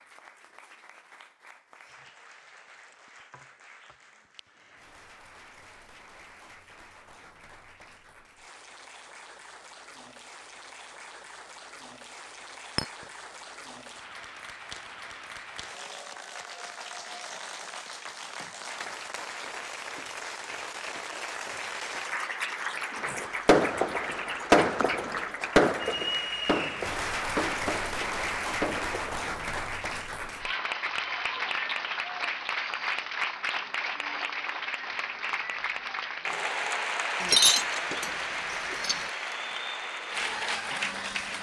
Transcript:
(no speech)